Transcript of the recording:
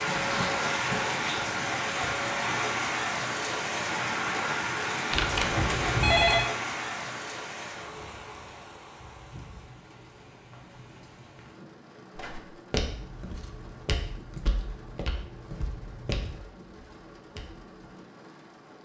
(no speech)